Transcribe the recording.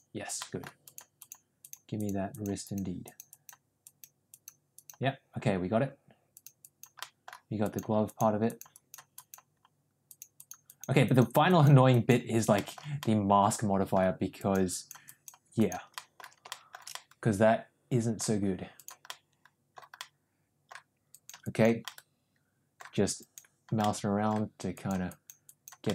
Yes, good. Give me that wrist indeed. Yep, okay, we got it. We got the glove part of it. Okay, but the final annoying bit is like the mask modifier because, yeah, because that isn't so good. Okay, just mousing around to kind of